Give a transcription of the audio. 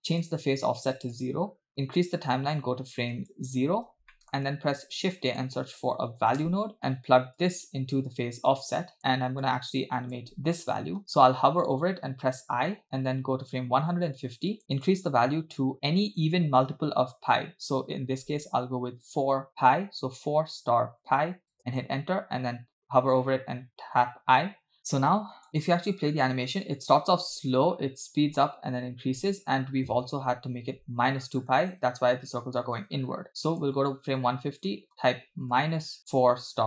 change the phase offset to 0, increase the timeline, go to frame 0, and then press Shift A and search for a value node and plug this into the phase offset. And I'm going to actually animate this value. So I'll hover over it and press I and then go to frame 150, increase the value to any even multiple of pi. So in this case, I'll go with 4 pi. So 4 star pi, and hit enter and then hover over it and tap I. So now if you actually play the animation, it starts off slow, it speeds up and then increases, and we've also had to make it -2 pi. That's why the circles are going inward. So we'll go to frame 150, type -4 star